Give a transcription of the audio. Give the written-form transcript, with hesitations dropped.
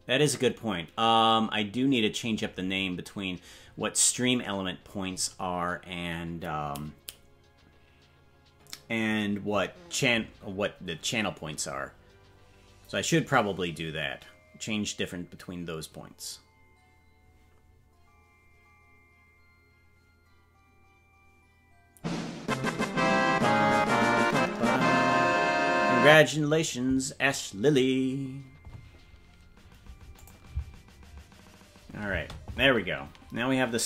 That is a good point. I do need to change up the name between what stream element points are and what the channel points are. So I should probably do that. Change different between those points. Congratulations, Ash Lily. Alright, there we go. Now we have the